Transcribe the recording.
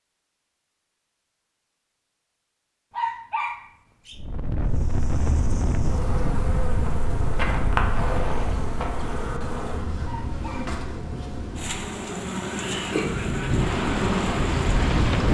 (no speech)